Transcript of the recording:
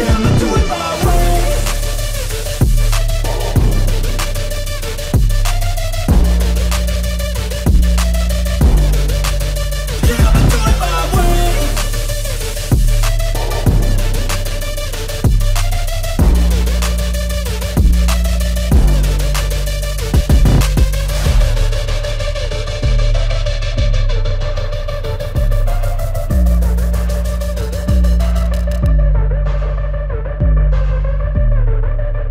(no speech)